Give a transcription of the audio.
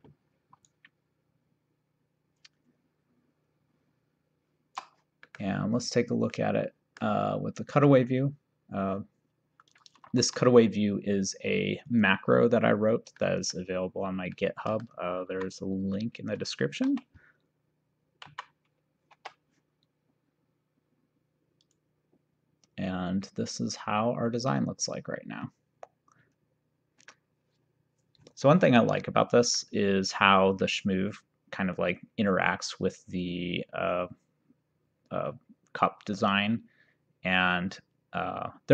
And let's take a look at it with the cutaway view. This cutaway view is a macro that I wrote that is available on my GitHub. There's a link in the description. And this is how our design looks like right now. So one thing I like about this is how the Shmoov kind of like interacts with the cup design. And